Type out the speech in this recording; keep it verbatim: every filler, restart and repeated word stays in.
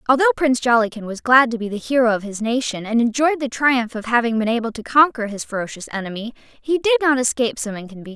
Although Prince Jollykin was glad to be the hero of his nation and enjoyed the triumph of having been able to conquer his ferocious enemy, he did not escape some inconvenience.